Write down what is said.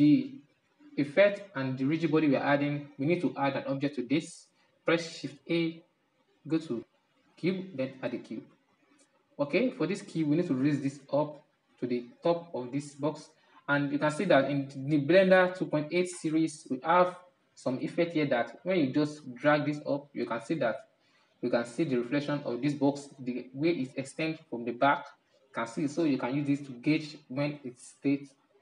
the effect and the rigid body we are adding, we need to add an object to this. Press Shift A, go to cube, then add a cube. Okay, for this cube, we need to raise this up to the top of this box. And you can see that in the Blender 2.8 series, we have some effect here that when you just drag this up, you can see that you can see the reflection of this box, the way it extends from the back. You can see, so you can use this to gauge when it stays